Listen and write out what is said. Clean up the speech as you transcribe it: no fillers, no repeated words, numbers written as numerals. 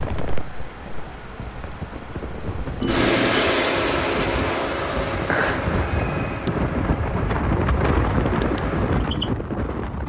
(no speech)